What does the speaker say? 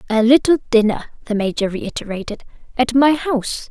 "A little dinner," the Major reiterated. "At my house.